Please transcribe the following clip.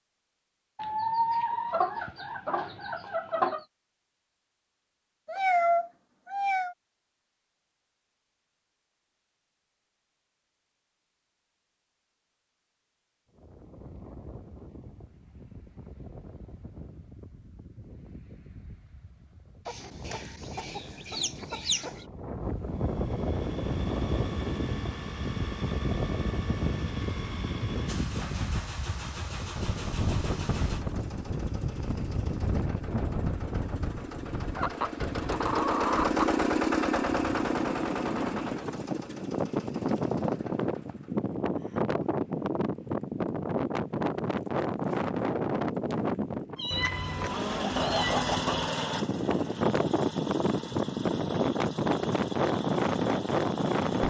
(no speech)